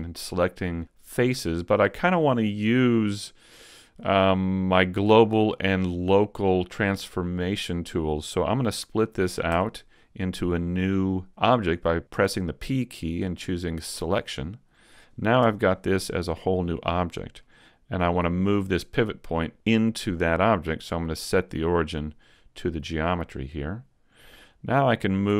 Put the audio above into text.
and selecting faces, but I kind of want to use my global and local transformation tools. So I'm going to split this out into a new object by pressing the P key and choosing selection. Now I've got this as a whole new object, and I want to move this pivot point into that object, so I'm going to set the origin to the geometry here. Now I can move